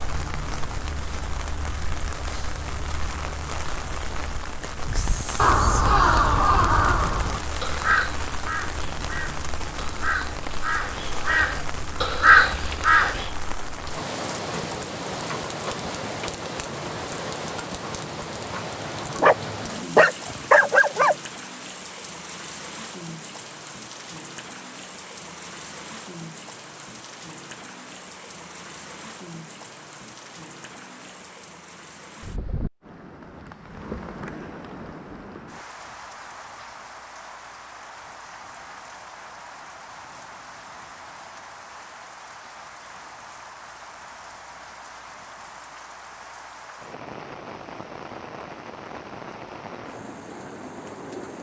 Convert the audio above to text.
(no speech)